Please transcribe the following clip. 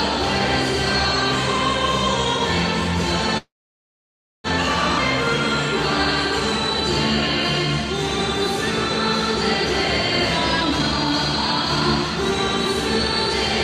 (no speech)